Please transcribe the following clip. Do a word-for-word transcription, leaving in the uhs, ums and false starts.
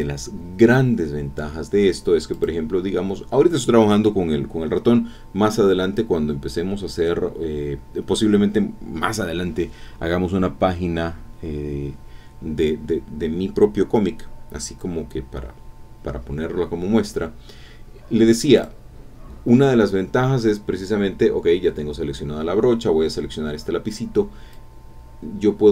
Las grandes ventajas de esto es que, por ejemplo, digamos, ahorita estoy trabajando con el, con el ratón. Más adelante, cuando empecemos a hacer, eh, posiblemente más adelante, hagamos una página eh, de, de, de mi propio cómic, así como que para, para ponerla como muestra. Le decía, una de las ventajas es precisamente, ok, ya tengo seleccionada la brocha, voy a seleccionar este lapicito, yo puedo